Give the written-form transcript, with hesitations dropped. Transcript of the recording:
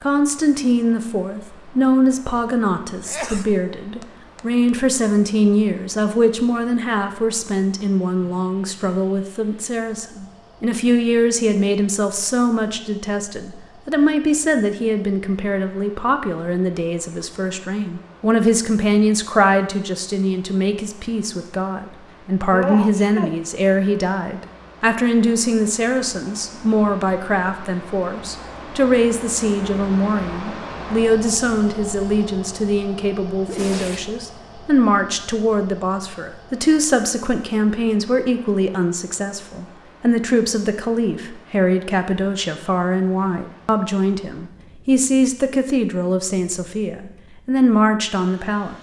Constantine IV, known as Pogonatus the Bearded, reigned for 17 years, of which more than half were spent in one long struggle with the Saracen. In a few years he had made himself so much detested that it might be said that he had been comparatively popular in the days of his first reign. One of his companions cried to Justinian to make his peace with God and pardon his enemies ere he died. After inducing the Saracens, more by craft than force, to raise the siege of Amorium, Leo disowned his allegiance to the incapable Theodosius and marched toward the Bosphorus. The two subsequent campaigns were equally unsuccessful, and the troops of the Caliph harried Cappadocia far and wide. Bob joined him. He seized the cathedral of St. Sophia, and then marched on the palace.